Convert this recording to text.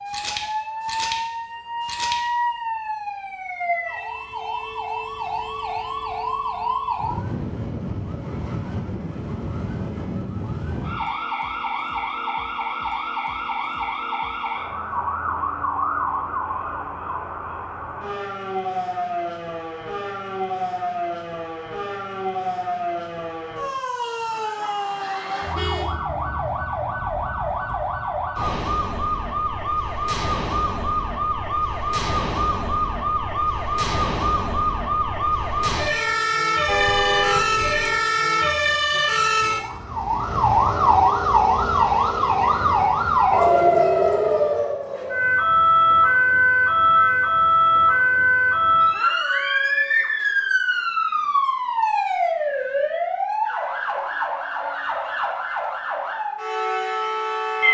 (no speech)